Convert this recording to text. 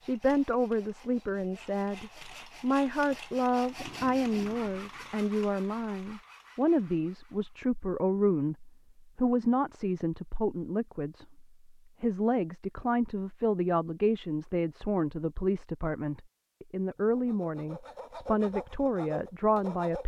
She bent over the sleeper and said, "My heart's love, I am yours, and you are mine." One of these was Trooper O'Roon, who was not seasoned to potent liquids. His legs declined to fulfill the obligations they had sworn to the police department. In the early morning spun a victoria drawn by a